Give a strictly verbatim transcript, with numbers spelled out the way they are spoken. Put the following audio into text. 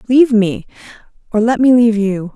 Leave me, or let me leave you.